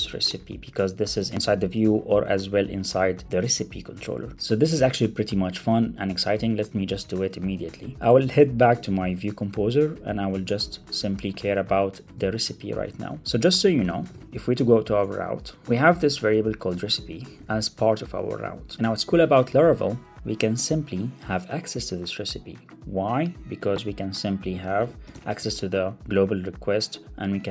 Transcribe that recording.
recipe, because this is inside the view or as well inside the recipe controller. So this is actually pretty much fun and exciting. Let me just do it immediately. I will head back to my view composer and I will just simply care about the recipe right now. So just so you know, if we go to our route, we have this variable called recipe as part of our route. And now what's cool about Laravel, we can simply have access to this recipe. Why? Because we can simply have access to the global request and we can